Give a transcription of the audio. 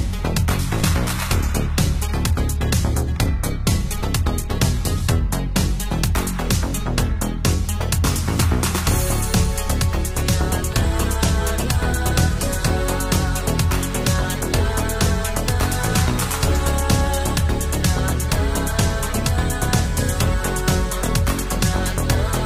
(no speech)